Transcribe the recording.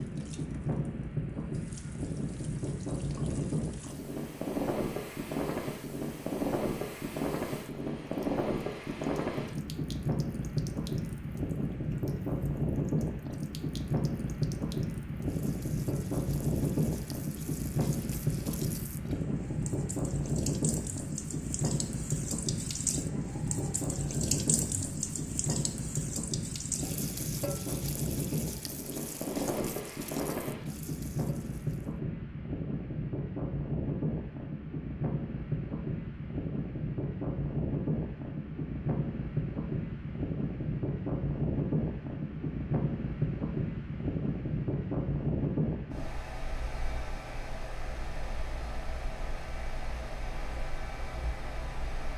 (no speech)